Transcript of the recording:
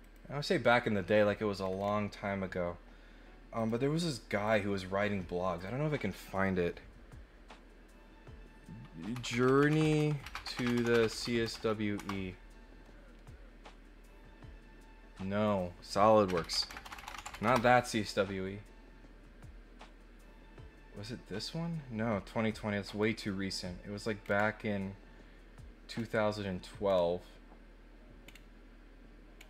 I would say back in the day, like it was a long time ago. But there was this guy who was writing blogs. I don't know if I can find it. Journey to the CSWE. No, SolidWorks. Not that CSWE. Was it this one? No, 2020. It's way too recent. It was like back in 2012.